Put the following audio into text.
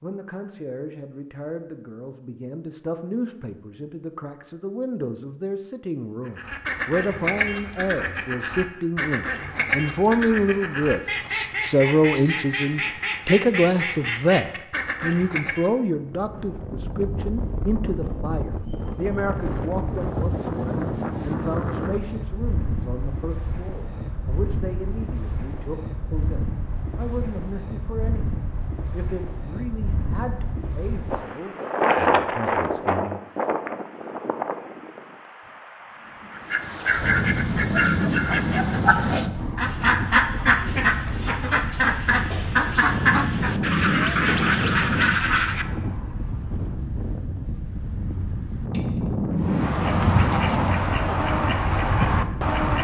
When the concierge had retired, the girls began to stuff newspapers into the cracks of the windows of their sitting room, where the fine ash was sifting in and forming little drifts several inches in. Take a glass of that, and you can throw your doctor's prescription into the fire. The Americans walked up one flight and found spacious rooms on the first floor, of which they immediately took possession. I wouldn't have missed it for anything. If it really had to behave so.